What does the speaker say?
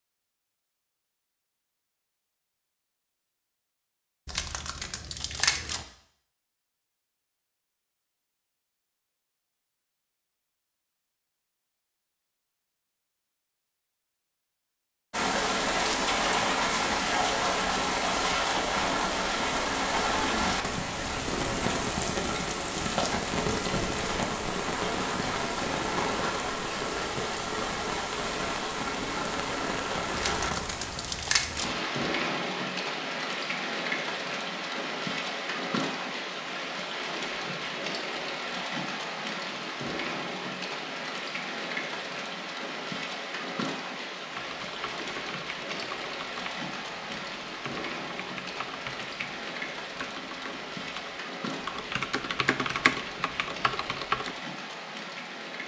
(no speech)